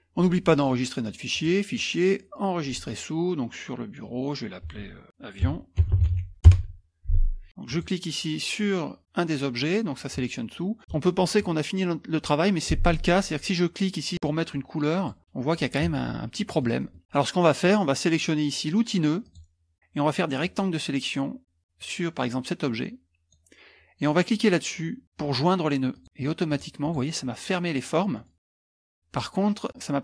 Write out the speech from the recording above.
On n'oublie pas d'enregistrer notre fichier, fichier, enregistrer sous, donc sur le bureau, je vais l'appeler avion. Donc je clique ici sur un des objets, donc ça sélectionne tout. On peut penser qu'on a fini le travail, mais c'est pas le cas, c'est-à-dire que si je clique ici pour mettre une couleur, on voit qu'il y a quand même un petit problème. Alors ce qu'on va faire, on va sélectionner ici l'outil nœud, et on va faire des rectangles de sélection sur par exemple cet objet, et on va cliquer là-dessus pour joindre les nœuds. Et automatiquement, vous voyez, ça m'a fermé les formes. Par contre, ça m'a